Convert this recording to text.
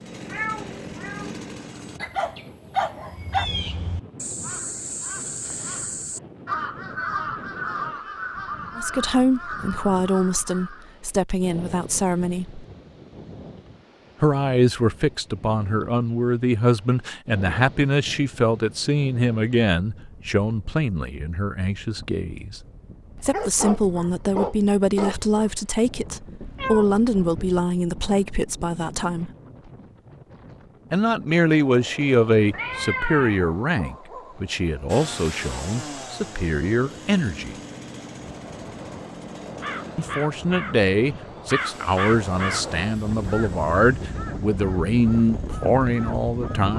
At home? Inquired Ormiston, stepping in without ceremony. Her eyes were fixed upon her unworthy husband, and the happiness she felt at seeing him again shone plainly in her anxious gaze. Except the simple one that there would be nobody left alive to take it. All London will be lying in the plague pits by that time. And not merely was she of a superior rank, but she had also shown superior energy. Unfortunate day, 6 hours on a stand on the boulevard, with the rain pouring all the time.